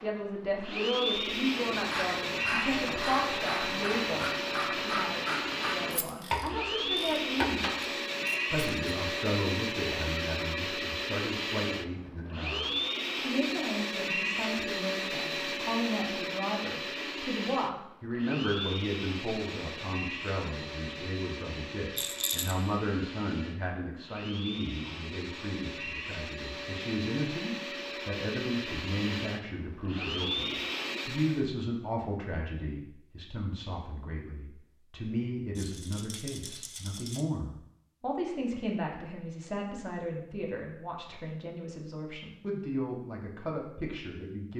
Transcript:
Yeah, there was a death widow with 3 grown-up daughters. You can just stop that and move them. I'm not so sure they had names. Presently, our struggle with it and having started slightly in the night. Commissioner Anderson decided to work there, calling out to the driver. To the what? He remembered what he had been told about Tom Strello and his wayward brother Dick, and how mother and son had had an exciting meeting the day previous to the tragedy. That she was innocent? That evidence was manufactured to prove her guilty. To you, this is an awful tragedy. His tone softened greatly. To me, it is another case, nothing more. All these things came back to him as he sat beside her in the theater and watched her ingenuous absorption. Good deal like a cut-up picture that you give